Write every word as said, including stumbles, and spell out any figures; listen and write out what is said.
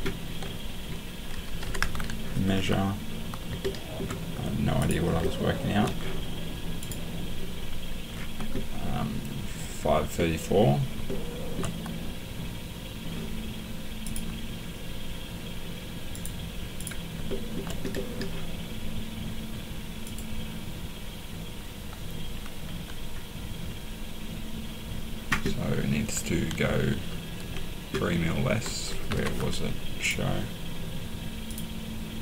Measure. I have no idea what I was working out. Um, five thirty-four. So it needs to go three mil less. Where was it? Show.